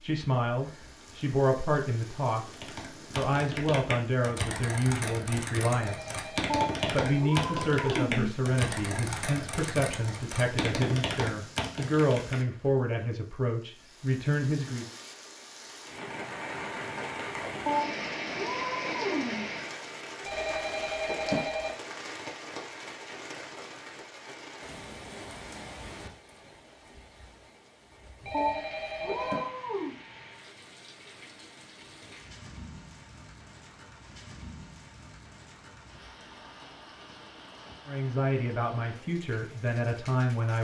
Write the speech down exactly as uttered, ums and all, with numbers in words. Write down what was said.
She smiled. She bore a part in the talk. Her eyes dwelt on Darrow's with their usual deep reliance. But beneath the surface of her serenity, his tense perceptions detected a hidden stir. The girl, coming forward at his approach, returned his greeting. Anxiety about my future than at a time when I